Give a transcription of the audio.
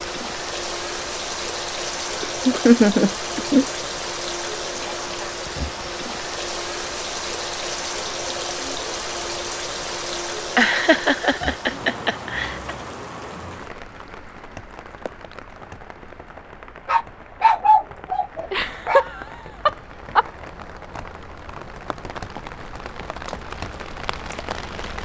(no speech)